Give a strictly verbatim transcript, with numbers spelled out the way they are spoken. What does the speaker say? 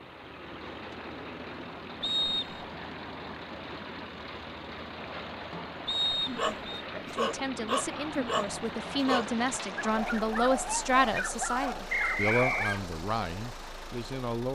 To attempt illicit intercourse with a female domestic drawn from the lowest strata of society. Villa on the Rhine is in a low